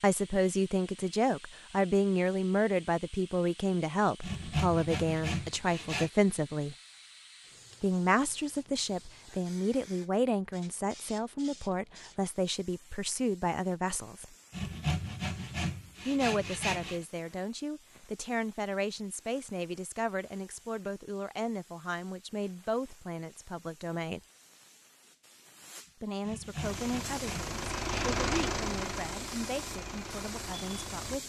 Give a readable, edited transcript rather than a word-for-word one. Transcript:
I suppose you think it's a joke, our being nearly murdered by the people we came to help, Paula began, a trifle defensively. Being masters of the ship, they immediately weighed anchor and set sail from the port, lest they should be pursued by other vessels. You know what the setup is there, don't you? The Terran Federation Space Navy discovered and explored both Uller and Niflheim, which made both planets public domain. Bananas were coconut and other things. With the wheat, they made bread and baked it in portable ovens brought with